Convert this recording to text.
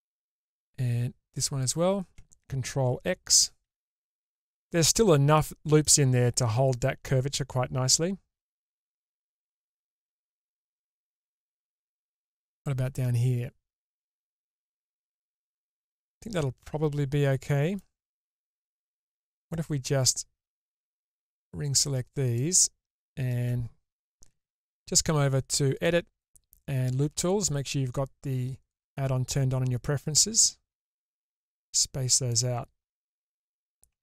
And this one as well, Control X. There's still enough loops in there to hold that curvature quite nicely. What about down here? I think that'll probably be okay. What if we just ring select these and just come over to Edit and Loop Tools. Make sure you've got the add-on turned on in your preferences. Space those out.